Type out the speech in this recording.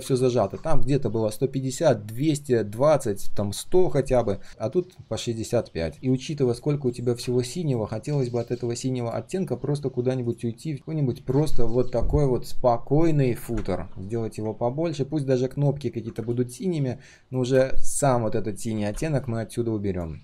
все зажато. Там где-то было 150, 220, там 100 хотя бы, а тут по 65. И учитывая, сколько у тебя всего синего, хотелось бы от этого синего оттенка просто куда-нибудь уйти, какой-нибудь просто вот такой вот спокойный футер. Сделать его побольше, пусть даже кнопки какие-то будут синими, но уже сам вот этот синий оттенок мы отсюда уберем.